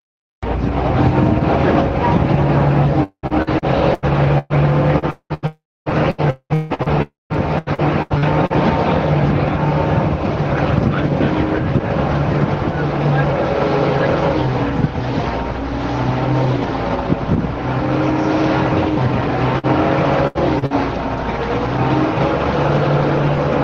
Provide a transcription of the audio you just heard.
(no speech)